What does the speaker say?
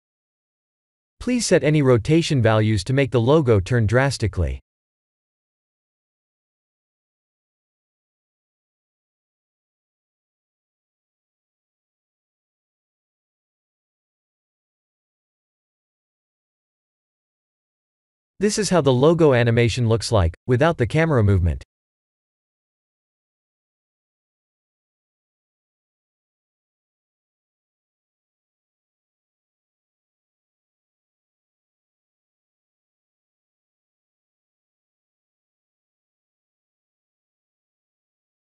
Please set any rotation values to make the logo turn drastically. This is how the logo animation looks like, without the camera movement.